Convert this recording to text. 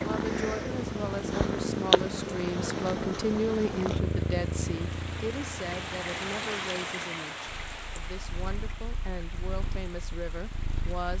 while the Jordan as well as other smaller streams flow continually into the Dead Sea. It is said that it never raises an inch. This wonderful and world-famous river was